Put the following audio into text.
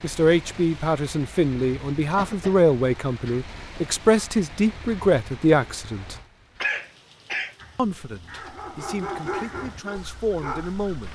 Mr. H.B. Patterson Finlay, on behalf of the railway company, expressed his deep regret at the accident. Confident, he seemed completely transformed in a moment.